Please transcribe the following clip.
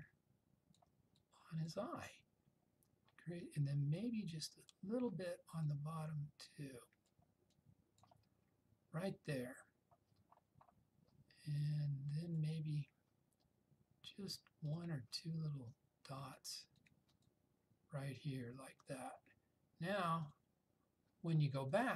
on his eye. Great, and then maybe just a little bit on the bottom too. Right there. And then maybe just one or two little dots right here like that. Now, when you go back,